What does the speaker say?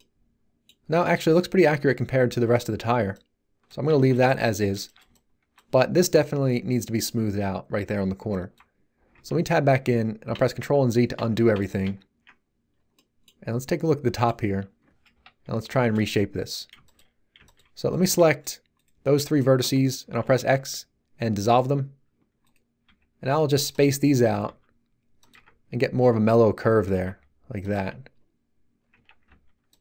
No, actually it looks pretty accurate compared to the rest of the tire. So I'm going to leave that as is. But this definitely needs to be smoothed out right there on the corner. So let me tab back in, and I'll press Control and Z to undo everything. And let's take a look at the top here. And let's try and reshape this. So let me select those 3 vertices, and I'll press X and dissolve them. And I'll just space these out and get more of a mellow curve there, like that.